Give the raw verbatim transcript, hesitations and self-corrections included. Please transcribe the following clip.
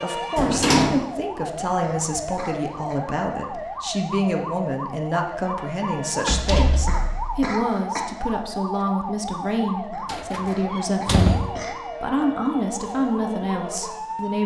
Of course, I didn't think of telling Missus Pockety all about it, she being a woman and not comprehending such things. It was, to put up so long with Mister Vrain, said Lydia resentfully. But I'm honest, if I'm nothing else. The neighbor